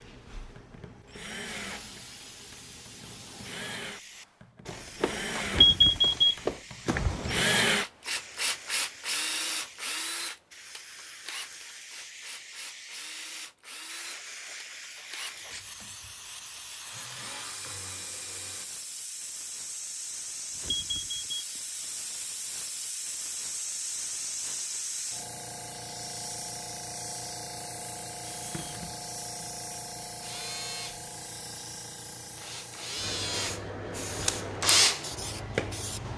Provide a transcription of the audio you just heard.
(no speech)